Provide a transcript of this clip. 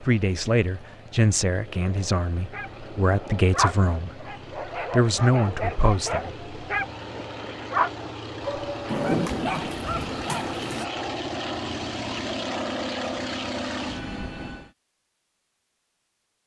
3 days later, Genseric and his army were at the gates of Rome. There was no one to oppose them.